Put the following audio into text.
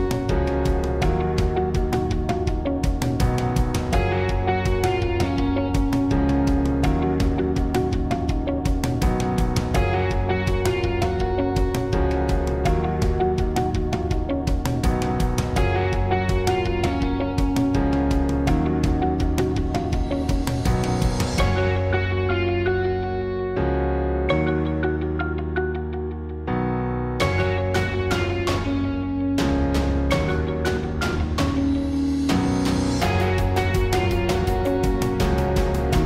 (no speech)